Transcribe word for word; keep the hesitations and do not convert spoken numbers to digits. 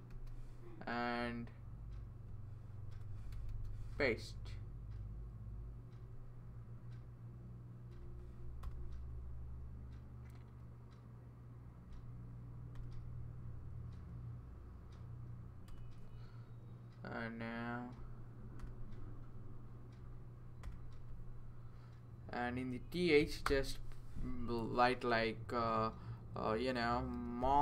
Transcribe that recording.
and paste. And now, and in the th, just write like uh, uh, you know, mom